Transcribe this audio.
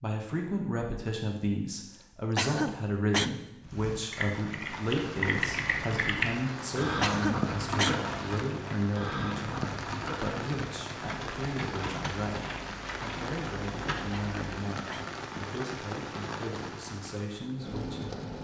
By a frequent repetition of these, a result had arisen, which of late days has become so common as to have little or no mention, but which, at the period of which I write, had very rarely been known in the mouth, because of the inquisitive sensations which